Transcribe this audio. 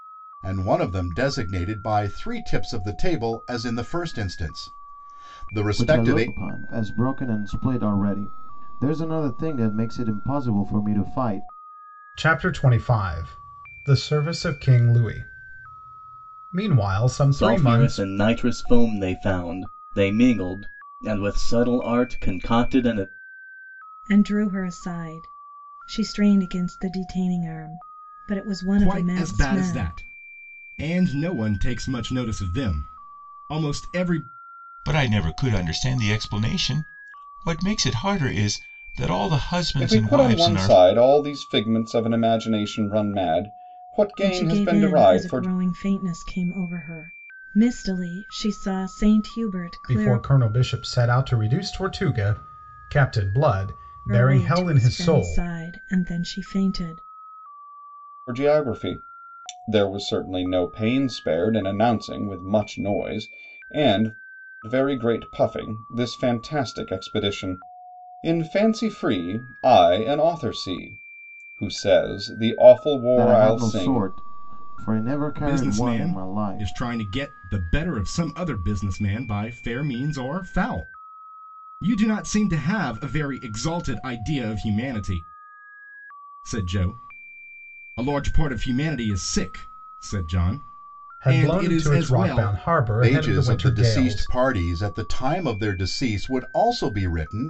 and one of them designated by 3 tips of the table as in the first instance. The respective which I look upon as broken and split already. There's another thing that makes it impossible for me to fight. Chapter 25. The Service of King Louis. Meanwhile, some 3 months... Sulphurous and nitrous foam they found. They mingled, and with subtle art concocted and drew her aside. She strained against the detaining arm, but it was one of the man's men. Quite as bad as that. And no one takes much notice of them. Almost every... But I never could understand the explanation. What makes it harder is that all the husbands and wives... If we put on one side all these figments of an imagination run mad, what gain has been derived for... As a growing faintness came over her. Mistily, she saw St. Hubert clear... Before Colonel Bishop set out to reduce Tortuga, Captain Blood, bearing hell in his soul... Side, and then she fainted. For geography. There was certainly no pains spared in announcing, with much noise, and very great puffing, this fantastic expedition. In Fancy Free, I an author see, who says, the awful war I'll sing. Sword, for I never carried one in my life. Is trying to get the better of some other businessman by fair means or foul. You do not seem to have a very exalted idea of humanity, said Joe. A large part of humanity is sick, said John. Had blown into its rockbound harbor ahead of the winter gales. Wages of the deceased parties at the time of their decease would also be written